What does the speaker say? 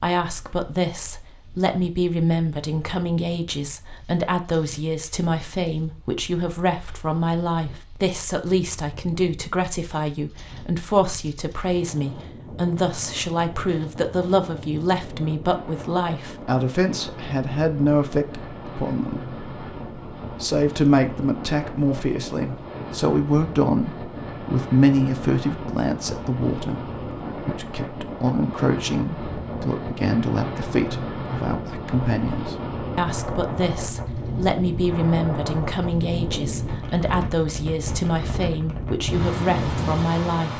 I ask but this, let me be remembered in coming ages, and add those years to my fame which you have reft from my life. This at least I can do to gratify you, and force you to praise me, and thus shall I prove that the love of you left me but with life. Our defence had had no effect upon them, save to make them attack more fiercely. So we worked on, with many a furtive glance at the water, which kept on encroaching till it began to lap the feet of our black companions. I ask but this, let me be remembered in coming ages, and add those years to my fame which you have reft from my life.